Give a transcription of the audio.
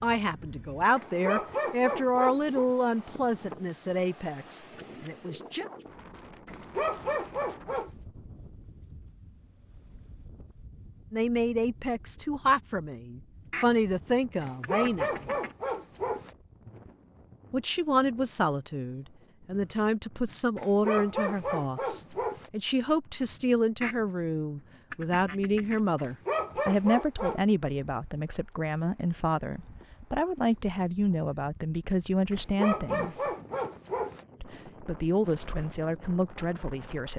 I happened to go out there after our little unpleasantness at Apex, and it was just... They made Apex too hot for me. Funny to think of, ain't it? What she wanted was solitude, and the time to put some order into her thoughts, and she hoped to steal into her room without meeting her mother. I have never told anybody about them except Grandma and Father, but I would like to have you know about them because you understand things. But the oldest twin sailor can look dreadfully fierce